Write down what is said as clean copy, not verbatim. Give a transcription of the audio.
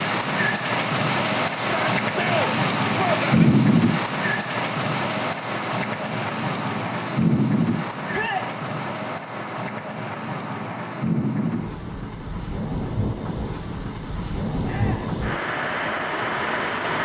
(no speech)